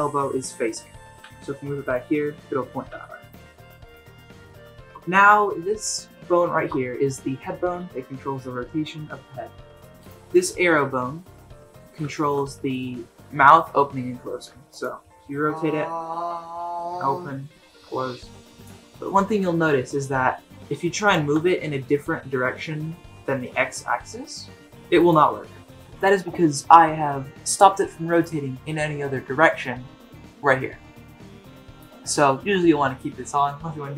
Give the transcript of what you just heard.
elbow is facing. So if you move it back here, it'll point that way. Now, this bone right here is the head bone that controls the rotation of the head. This arrow bone controls the mouth opening and closing. So if you rotate it, open, close. But one thing you'll notice is that if you try and move it in a different direction than the x-axis, it will not work. That is because I have stopped it from rotating in any other direction right here. So usually you'll want to keep this on.